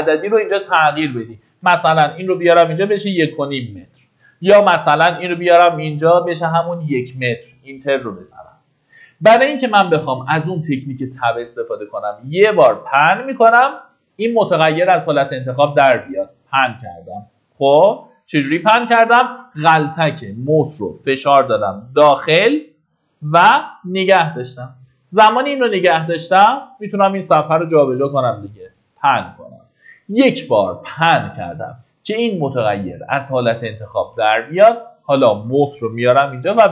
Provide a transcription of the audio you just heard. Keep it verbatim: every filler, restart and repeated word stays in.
عددی رو اینجا تغییر بدی. مثلا این رو بیارم اینجا بشه یک و نیم متر، یا مثلا این رو بیارم اینجا بشه همون یک متر. اینتر رو بزنم. برای اینکه من بخوام از اون تکنیک تب استفاده کنم یه بار پهن میکنم این متغیر از حالت انتخاب در بیاد. پهن کردم. خب چجوری پهن کردم؟ غلطک موس رو فشار دادم داخل و نگه داشتم. زمانی این رو نگه داشتم میتونم این صفحه رو جابجا کنم دیگه، پهن کنم. یک بار پهن کردم که این متغیر از حالت انتخاب در بیاد. حالا موس رو میارم اینجا و